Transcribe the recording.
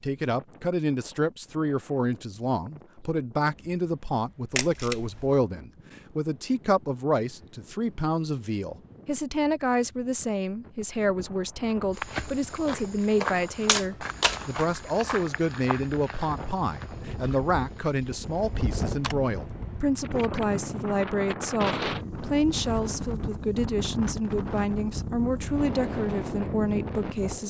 Take it up, cut it into strips 3 or 4 inches long, put it back into the pot with the liquor it was boiled in, with a teacup of rice to 3 pounds of veal. His satanic eyes were the same, his hair was worse tangled, but his clothes had been made by a tailor. The breast also was good made into a pot pie, and the rack cut into small pieces and broiled. Principle applies to the library itself. Plain shelves filled with good editions and good bindings are more truly decorative than ornate bookcases